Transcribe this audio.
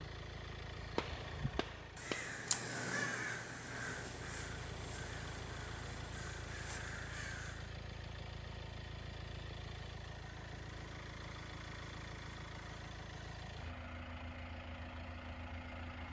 (no speech)